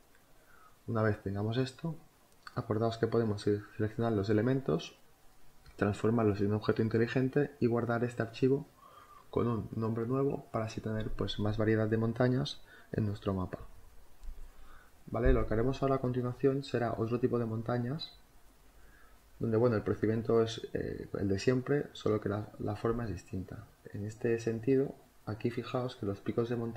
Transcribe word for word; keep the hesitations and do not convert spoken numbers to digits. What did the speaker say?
Una vez tengamos esto, acordamos que podemos seleccionar los elementos, transformarlos en un objeto inteligente y guardar este archivo con un nombre nuevo para así tener pues, más variedad de montañas en nuestro mapa. Vale, lo que haremos ahora a continuación será otro tipo de montañas, donde bueno, el procedimiento es eh, el de siempre, solo que la, la forma es distinta. En este sentido, aquí fijaos que los picos de montaña